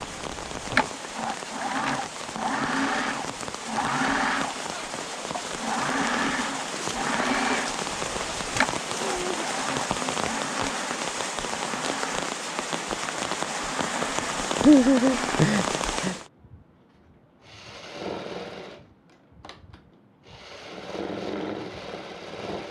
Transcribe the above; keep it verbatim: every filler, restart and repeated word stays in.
(no speech)